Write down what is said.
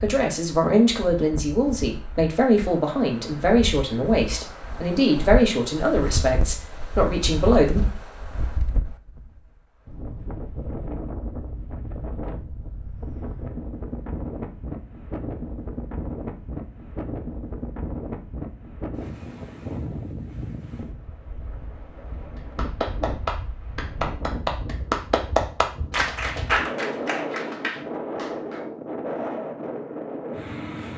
Her dress is of orange-coloured linsey woolsey, made very full behind and very short in the waist, and indeed very short in other respects, not reaching below the